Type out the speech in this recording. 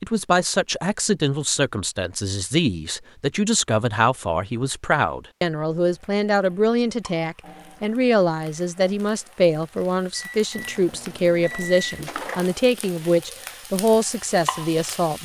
It was by such accidental circumstances as these that you discovered how far he was proud. General who has planned out a brilliant attack and realizes that he must fail for want of sufficient troops to carry a position, on the taking of which the whole success of the assault